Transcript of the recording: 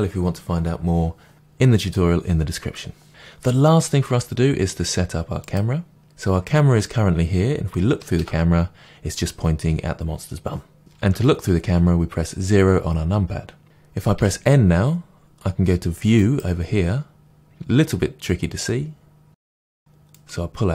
if you want to find out more in the tutorial in the description. The last thing for us to do is to set up our camera. So our camera is currently here, and if we look through the camera, it's just pointing at the monster's bum. And to look through the camera, we press 0 on our numpad. If I press N now, I can go to View over here. A little bit tricky to see. So I'll pull